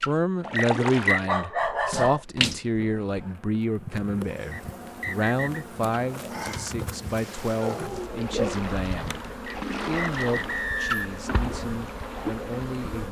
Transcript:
Firm, leathery rind, soft interior like brie or camembert. Round, 5 to 6 by 12 inches in diameter. In milk cheese eaten when only a